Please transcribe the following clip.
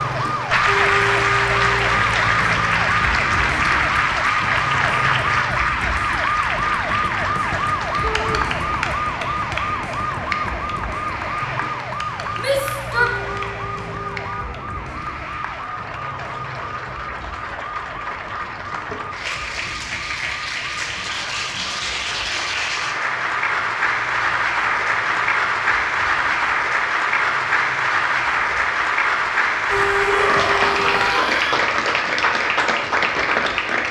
(no speech)